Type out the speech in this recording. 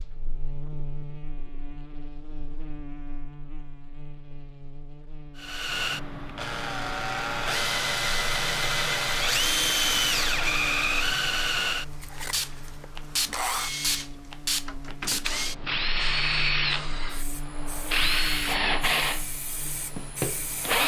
(no speech)